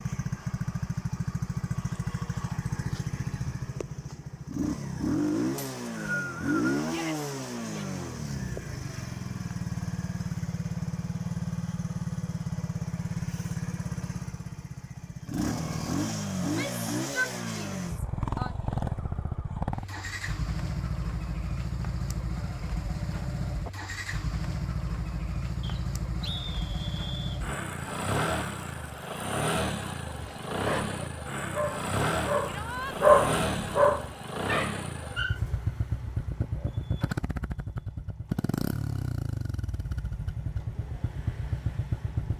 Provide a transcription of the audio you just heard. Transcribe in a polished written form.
(no speech)